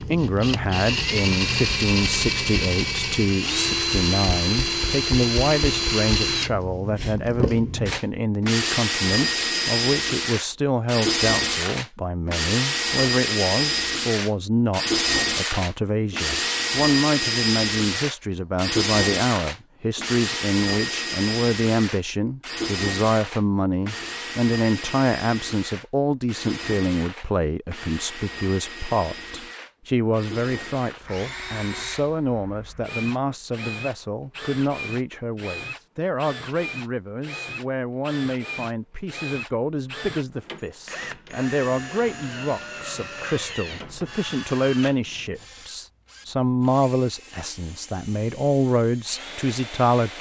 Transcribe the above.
Ingram had, in 1568 to 69, taken the widest range of travel that had ever been taken in the new continent, of which it was still held doubtful by many whether it was or was not a part of Asia. One might have imagined histories about her by the hour, histories in which unworthy ambition, the desire for money, and an entire absence of all decent feeling would play a conspicuous part. She was very frightful, and so enormous that the masts of the vessel could not reach her waist. There are great rivers where one may find pieces of gold as big as the fist, and there are great rocks of crystal sufficient to load many ships. Some marvellous essence that made all roads Tusitala